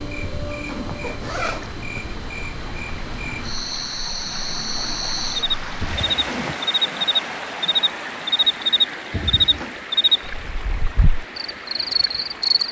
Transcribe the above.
(no speech)